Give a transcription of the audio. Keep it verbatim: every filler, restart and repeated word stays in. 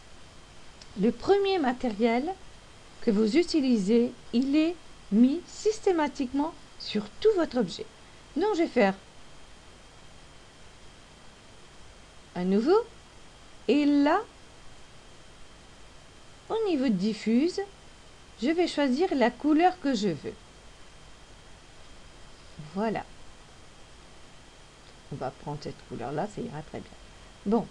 Le premier matériel que vous utilisez, il est mis systématiquement sur tout votre objet. Donc je vais faire un nouveau, et là, au niveau de diffuse, je vais choisir la couleur que je veux. Voilà. On va prendre cette couleur-là, ça ira très bien. Bon,